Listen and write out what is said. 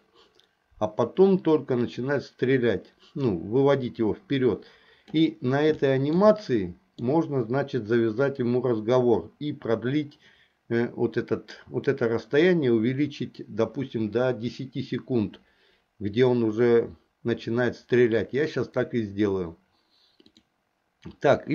а потом только начинать стрелять, ну, выводить его вперед. И на этой анимации можно, значит, завязать ему разговор и продлить вот это расстояние, увеличить, допустим, до 10 секунд, где он уже начинает стрелять. Я сейчас так и сделаю. Так.